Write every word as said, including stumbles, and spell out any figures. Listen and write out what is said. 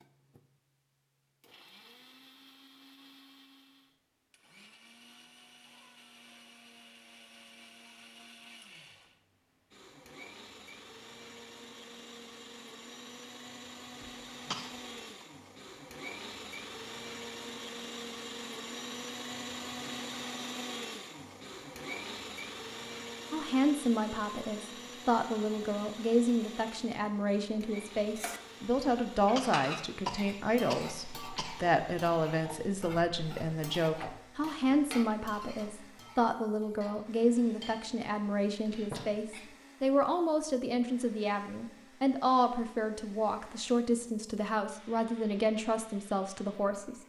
Handsome my papa is, thought the little girl, gazing with affectionate admiration into his face. Built out of doll's eyes to contain idols. That, at all events, is the legend and the joke. How handsome my papa is, thought the little girl, gazing with affectionate admiration into his face. They were almost at the entrance of the avenue, and all preferred to walk the short distance to the house rather than again trust themselves to the horses.